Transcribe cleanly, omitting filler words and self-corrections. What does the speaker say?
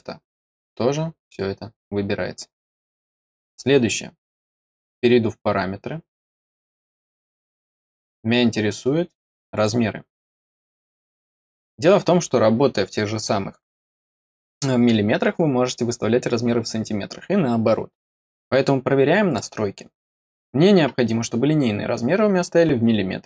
тоже все это выбирается. Следующее. Перейду в параметры. Меня интересуют размеры. Дело в том, что работая в тех же самых миллиметрах, вы можете выставлять размеры в сантиметрах и наоборот. Поэтому проверяем настройки. Мне необходимо, чтобы линейные размеры у меня стояли в миллиметрах.